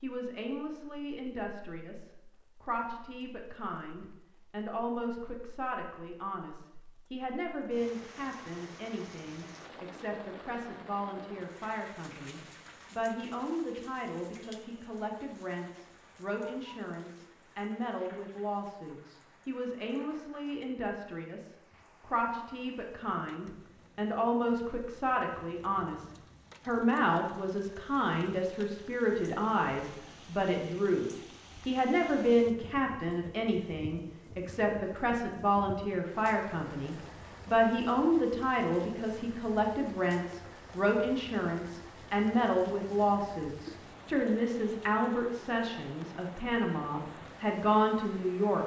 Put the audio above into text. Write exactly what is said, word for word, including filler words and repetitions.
He was aimlessly industrious, crotchety but kind, and almost quixotically honest. He had never been "captained" anything except the Crescent Volunteer Fire Company, but he owned the title because he collected rents, wrote insurance, and meddled with lawsuits. He was aimlessly industrious, crotchety but kind, and almost quixotically honest. Her mouth was as kind as her spirited eyes, but it drooped. He had never been captain of anything except the Crescent Volunteer Fire Company, but he owned the title because he collected rents, wrote insurance, and meddled with lawsuits. Mister and Missus Albert Sessions of Panama had gone to New York